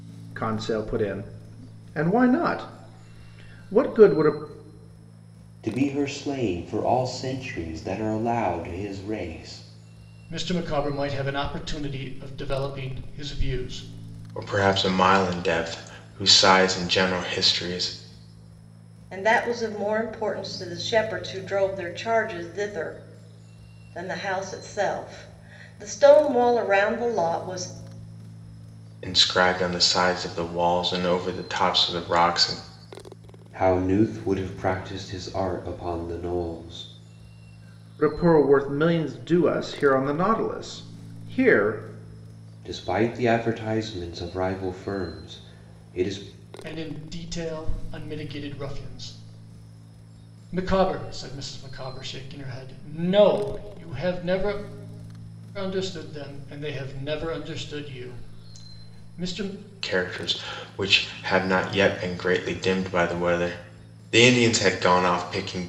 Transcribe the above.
Conseil put in. And why not? What good would a... To be her slave for all centuries that are allowed to his race. Mr. Micawber might have an opportunity of developing his views. Or perhaps a mile in depth, whose size and general history is... And that was of more importance to the shepherds who drove their charges thither than the house itself. The stone wall around the lot was inscribed on the sides of the walls and over the tops of the rocks. And how Knuth would have practiced his art upon the knolls. What a pearl worth millions do us here on the Nautilus. Here, despite the advertisements of rival firms, it is... And in detail, unmitigated ruffians. Micawber, said Mrs. Micawber, shaking her head. No, you have never understood them, and they have never understood you. Mr. Characters which have not yet been greatly dimmed by the weather. The Indians had gone off picking